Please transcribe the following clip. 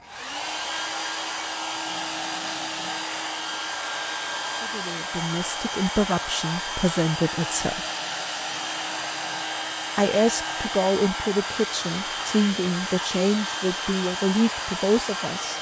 Suddenly, domestic interruption presented itself. I asked to go into the kitchen, thinking the change would be a relief to both of us.